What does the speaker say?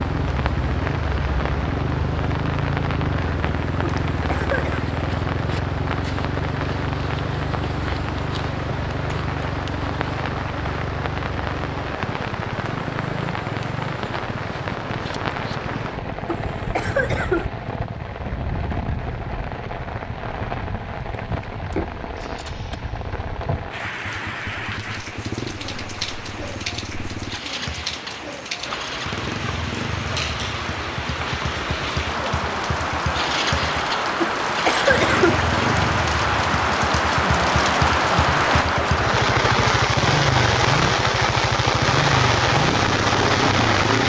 (no speech)